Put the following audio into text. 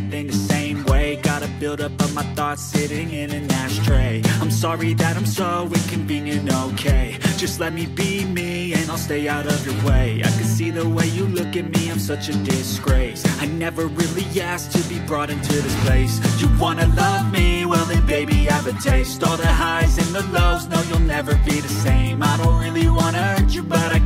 everything the same way. Gotta build up of my thoughts sitting in an ashtray. I'm sorry that I'm so inconvenient, okay. Just let me be me and I'll stay out of your way. I can see the way you look at me, I'm such a disgrace. I never really asked to be brought into this place. You wanna love me? Well then baby, have a taste. All the highs and the lows, no, you'll never be the same. I don't really wanna hurt you, but I